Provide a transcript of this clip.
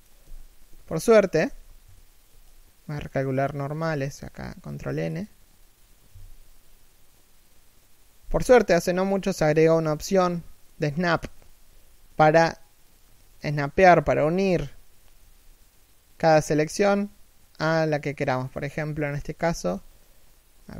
Por suerte, voy a recalcular normales, acá control N. Por suerte, hace no mucho se agregó una opción de snap para snapear, para unir cada selección a la que queramos. Por ejemplo, en este caso,